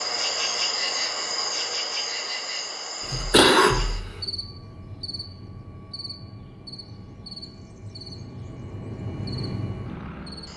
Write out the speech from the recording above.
(no speech)